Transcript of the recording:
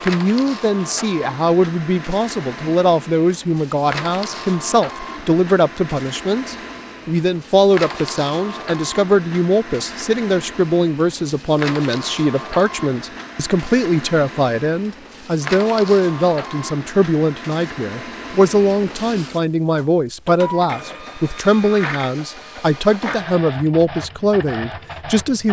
can you then see how it would be possible to let off those whom a god has himself delivered up to punishment? We then followed up the sound and discovered Eumolpus sitting there scribbling verses upon an immense sheet of parchment. I was completely terrified and, as though I were enveloped in some turbulent nightmare, it was a long time finding my voice, but at last, with trembling hands, I tugged at the hem of Eumolpus' clothing, just as he